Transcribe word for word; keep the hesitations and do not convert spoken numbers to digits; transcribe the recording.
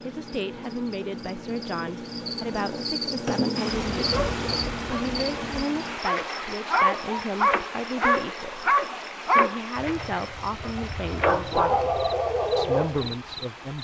His estate had been rated by Sir John at about six or seven hundred a year, but he lived on an expense to which that income could hardly be equal, and he had himself often complained to his father. Dismemberments of